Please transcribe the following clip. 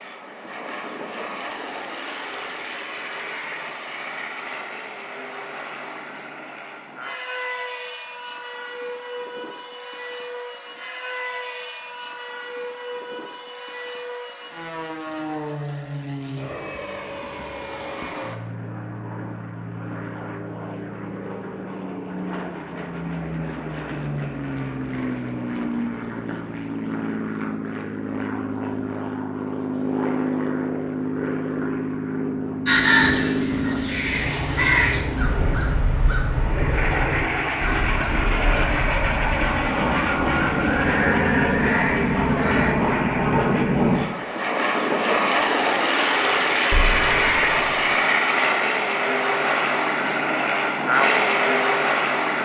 (no speech)